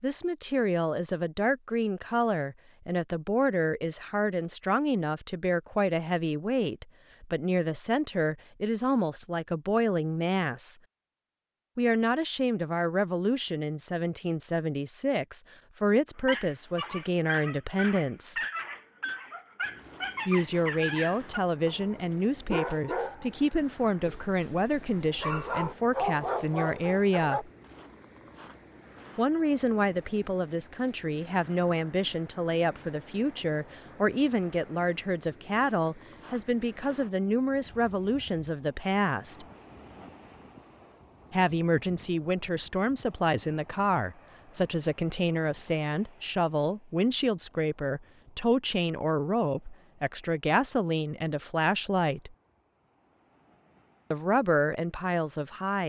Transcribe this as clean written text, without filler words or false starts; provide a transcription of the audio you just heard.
This material is of a dark green color, and at the border is hard and strong enough to bear quite a heavy weight, but near the center it is almost like a boiling mass. We are not ashamed of our revolution in 1776, for its purpose was to gain our independence. Use your radio, television, and newspapers to keep informed of current weather conditions and forecasts in your area. One reason why the people of this country have no ambition to lay up for the future or even get large herds of cattle has been because of the numerous revolutions of the past. Have emergency winter storm supplies in the car, such as a container of sand, shovel, windshield scraper, tow chain or rope, extra gasoline, and a flashlight. Of rubber and piles of hide.